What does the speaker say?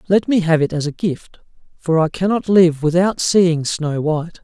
Let me have it as a gift, for I cannot live without seeing Snow White."